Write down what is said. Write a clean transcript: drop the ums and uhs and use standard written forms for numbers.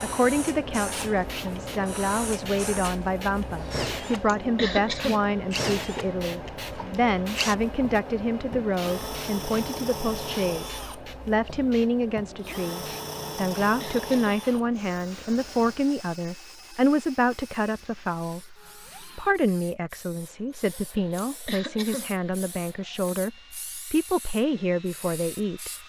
According to the Count's directions, Danglars was waited on by Vampa, who brought him the best wine and fruits of Italy. Then, having conducted him to the road and pointed to the post-chaise, left him leaning against a tree. Danglars took the knife in one hand and the fork in the other, and was about to cut up the fowl. "Pardon me, Excellency," said Peppino, placing his hand on the banker's shoulder. "People pay here before they eat."